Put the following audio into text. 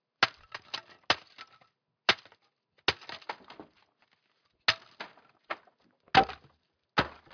(no speech)